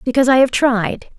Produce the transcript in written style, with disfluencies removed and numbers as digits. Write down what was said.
because I have tried.